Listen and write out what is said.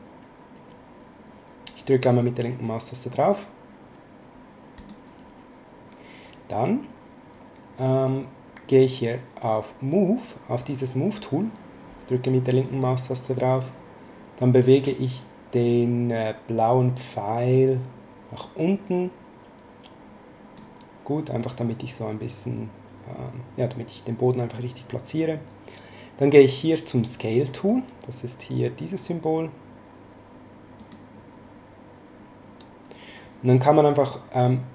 Ich drücke einmal mit der linken Maustaste drauf. Dann gehe ich hier auf Move, auf dieses Move-Tool, drücke mit der linken Maustaste drauf, dann bewege ich den blauen Pfeil nach unten. Gut, einfach damit ich so ein bisschen, damit ich den Boden einfach richtig platziere. Dann gehe ich hier zum Scale-Tool, das ist hier dieses Symbol. Und dann kann man einfach